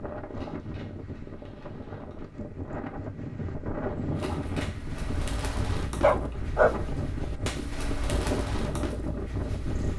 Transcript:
(no speech)